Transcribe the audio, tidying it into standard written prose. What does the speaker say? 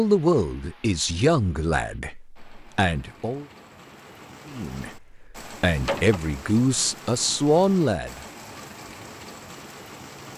All the world is young, lad, and all green, and every goose a swan, lad.